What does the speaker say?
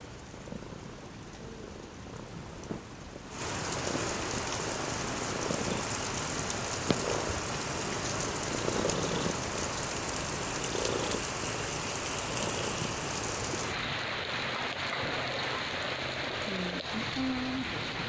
Bye.